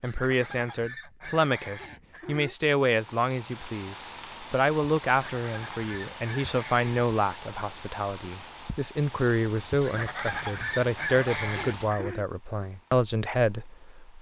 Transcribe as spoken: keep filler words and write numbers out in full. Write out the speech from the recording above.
And Piraeus answered, "Telemachus, you may stay away as long as you please, but I will look after him for you, and he shall find no lack of hospitality." This inquiry was so unexpected that I stared at him a good while without replying. Intelligent head,